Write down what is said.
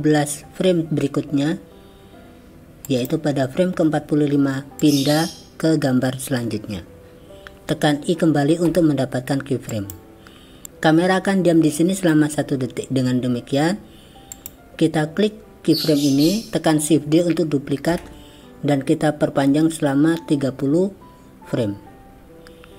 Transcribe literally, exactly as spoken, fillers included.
belas frame berikutnya, yaitu pada frame ke empat puluh lima, pindah ke gambar selanjutnya. Tekan I kembali untuk mendapatkan keyframe. Kamera akan diam di sini selama satu detik. Dengan demikian, kita klik keyframe ini, tekan Shift D untuk duplikat, dan kita perpanjang selama tiga puluh frame.